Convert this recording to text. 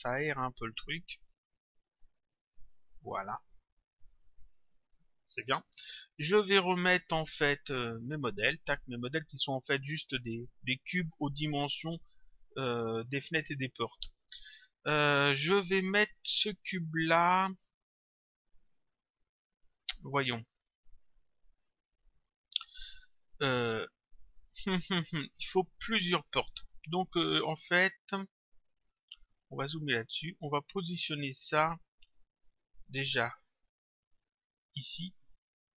ça aère un peu le truc. Voilà. C'est bien. Je vais remettre en fait mes modèles. Tac, mes modèles qui sont en fait juste des cubes aux dimensions des fenêtres et des portes. Je vais mettre ce cube là. Voyons. Il faut plusieurs portes. Donc en fait, on va zoomer là-dessus. On va positionner ça déjà ici.